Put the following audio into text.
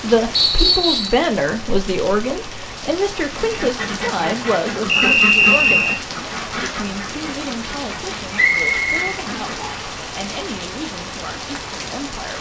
The People's Banner was the organ, and Mr. Quintus Slide was, of course, the organist. Between two leading politicians, we're still the house, and any allusion to our Eastern Empire